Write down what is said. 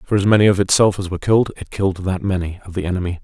For as many of itself as were killed, it killed that many of the enemy.